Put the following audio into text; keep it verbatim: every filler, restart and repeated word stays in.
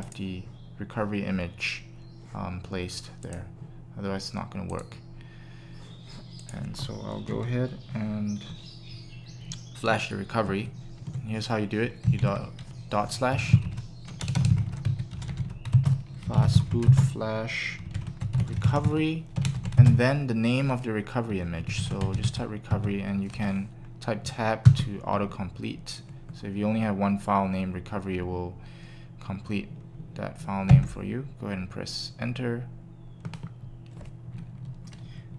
the recovery image um, placed there. Otherwise it's not going to work. And so I'll go ahead and flash the recovery. And here's how you do it. You dot, dot slash fastboot flash recovery, and then the name of the recovery image. So just type recovery, and you can type tab to autocomplete. So if you only have one file name recovery, it will complete that file name for you. Go ahead and press enter.